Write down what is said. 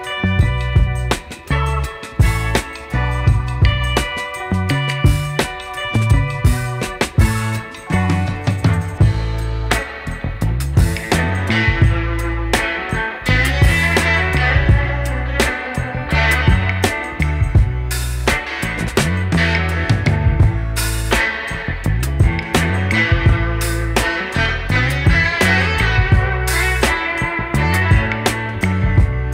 (no speech)